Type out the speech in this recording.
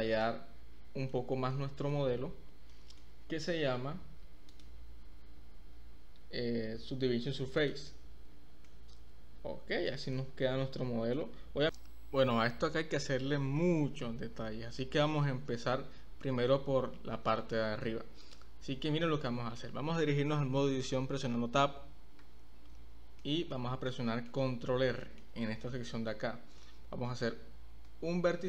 detallar un poco más nuestro modelo, que se llama Subdivision Surface. Ok, así nos queda nuestro modelo. Bueno, a esto acá hay que hacerle muchos detalles, así que vamos a empezar primero por la parte de arriba. Así que miren lo que vamos a hacer. Vamos a dirigirnos al modo edición presionando Tab y vamos a presionar Control R en esta sección de acá. Vamos a hacer un vértice